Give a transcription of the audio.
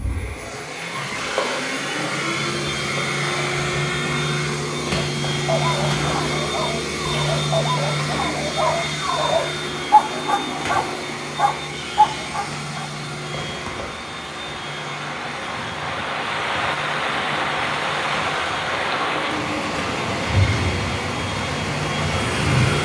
(no speech)